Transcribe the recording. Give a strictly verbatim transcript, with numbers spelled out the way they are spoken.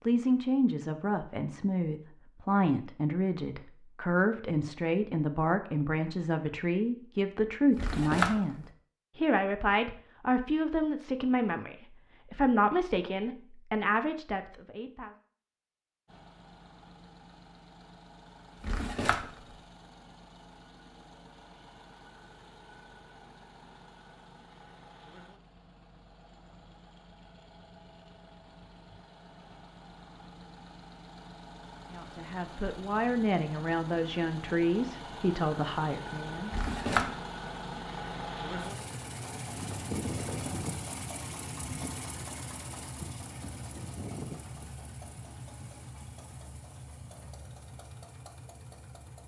Pleasing changes of rough and smooth, pliant and rigid, curved and straight in the bark and branches of a tree, give the truth to my hand. Here, I replied, are a few of them that stick in my memory. If I'm not mistaken, an average depth of eight thousand. To have put wire netting around those young trees, he told the hired man.